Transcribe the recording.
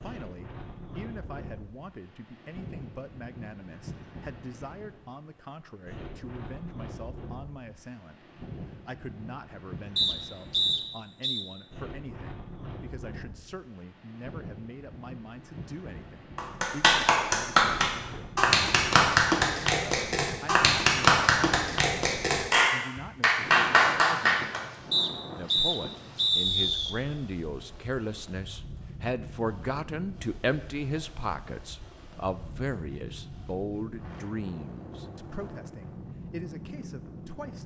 Finally, even if I had wanted to be anything but magnanimous, had desired on the contrary to revenge myself on my assailant, I could not have revenged myself on anyone for anything, because I should certainly never have made up my mind to do anything, even if I had the The poet, in his grandiose carelessness, had forgotten to empty his pockets of various bold dreams. Protesting, it is a case of twice